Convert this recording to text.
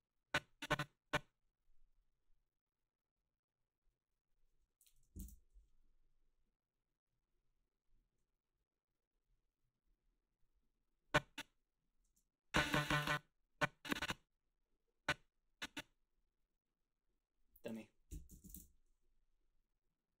Dummy.